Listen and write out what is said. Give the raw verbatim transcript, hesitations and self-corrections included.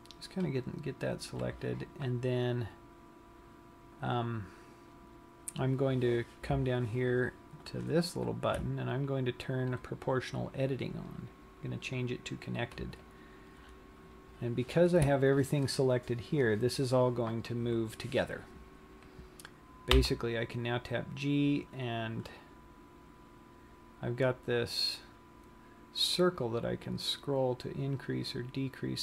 Just kind of get get that selected, and then um, I'm going to come down here to this little button, and I'm going to turn proportional editing on. I'm going to change it to connected. And because I have everything selected here, this is all going to move together. Basically, I can now tap G, and I've got this circle that I can scroll to increase or decrease